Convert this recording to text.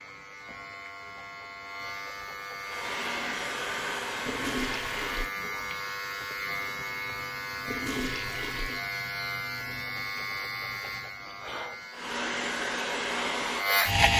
(no speech)